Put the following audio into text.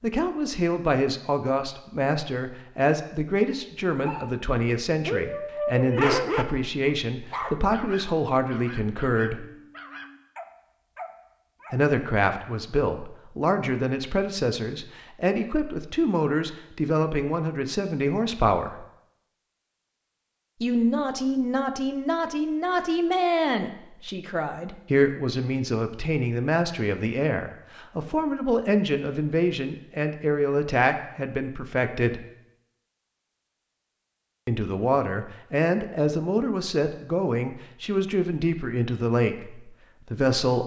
The Count was hailed by his august master as the greatest German of the 20th century, and in this appreciation the populace wholeheartedly concurred. Another craft was built, larger than its predecessors, and equipped with 2 motors developing 170 horsepower. "You naughty, naughty, naughty, naughty man!" she cried. Here was a means of obtaining the mastery of the air. A formidable engine of invasion and aerial attack had been perfected into the water, and as the motor was set going she was driven deeper into the lake. The vessel